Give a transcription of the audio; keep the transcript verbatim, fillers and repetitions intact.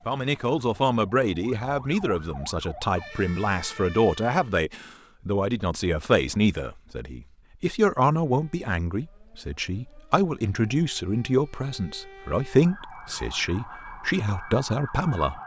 Farmer Nichols or Farmer Brady have neither of them such a tight prim lass for a daughter, have they? Though I did not see her face neither, said he. If your honour won't be angry, said she, I will introduce her into your presence, for I think, says she, she outdoes our Pamela.